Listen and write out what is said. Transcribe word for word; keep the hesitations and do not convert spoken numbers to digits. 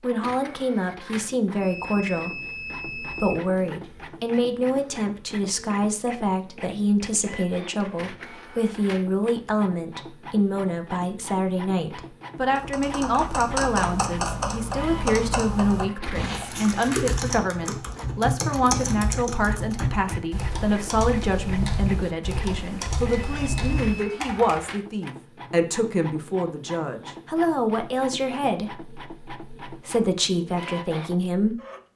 When Holland came up, he seemed very cordial, but worried, and made no attempt to disguise the fact that he anticipated trouble with the unruly element in Mona by Saturday night. But after making all proper allowances, he still appears to have been a weak prince, and unfit for government, less for want of natural parts and capacity than of solid judgment and a good education. For the priest knew that he was the thief, and took him before the judge. "Hello, what ails your head?" said the chief after thanking him.